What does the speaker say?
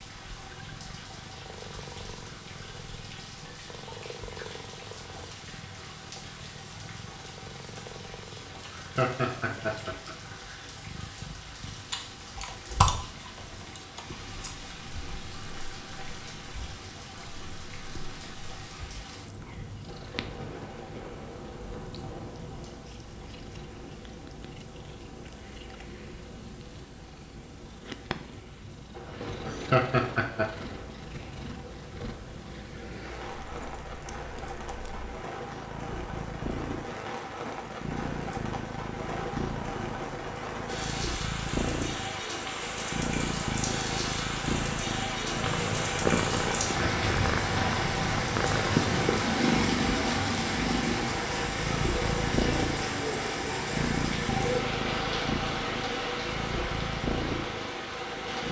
(no speech)